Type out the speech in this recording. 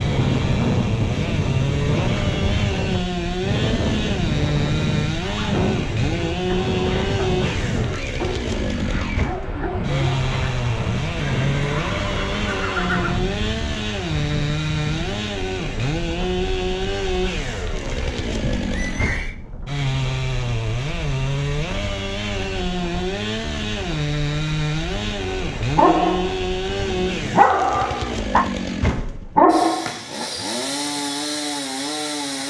(no speech)